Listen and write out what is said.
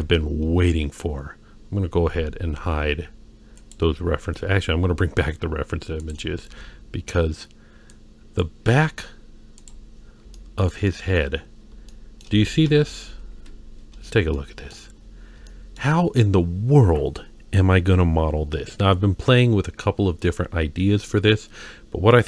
I've been waiting for. I'm going to go ahead and hide those references. Actually, I'm going to bring back the reference images because the back of his head, do you see this? Let's take a look at this. How in the world am I going to model this? Now, I've been playing with a couple of different ideas for this, but what I